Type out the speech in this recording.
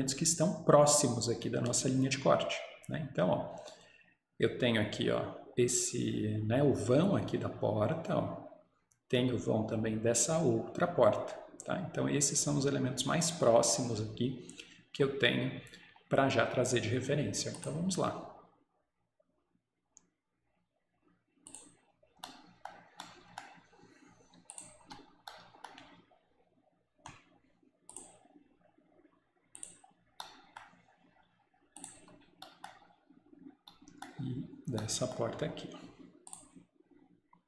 que estão próximos aqui da nossa linha de corte, né? Então, ó, eu tenho aqui, ó, esse, né, o vão aqui da porta, ó, tem o vão também dessa outra porta, tá? Então, esses são os elementos mais próximos aqui que eu tenho para já trazer de referência. Então, vamos lá. E dessa porta aqui.